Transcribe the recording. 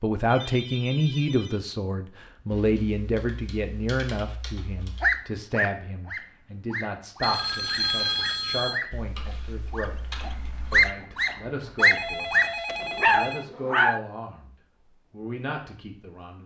But without taking any heed of the sword, Milady endeavored to get near enough to him to stab him, and did not stop till she felt the sharp point at her throat. "All right, let us go, Porthos, but let us go well armed. Were we not to keep the rendezvous?"